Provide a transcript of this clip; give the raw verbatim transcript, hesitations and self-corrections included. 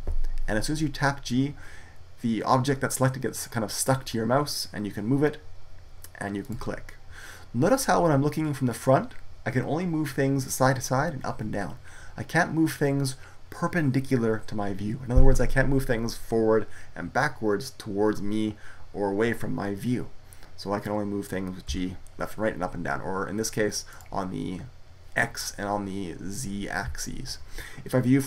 And as soon as you tap G, the object that's selected gets kind of stuck to your mouse, and you can move it, and you can click. Notice how when I'm looking from the front, I can only move things side to side and up and down. I can't move things perpendicular to my view. In other words, I can't move things forward and backwards towards me or away from my view. So I can only move things with G left and right and up and down, or in this case on the X and on the Z axes. If I view